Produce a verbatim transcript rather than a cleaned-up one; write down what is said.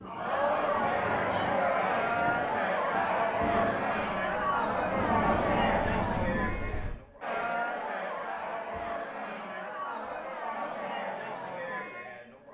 (no speech)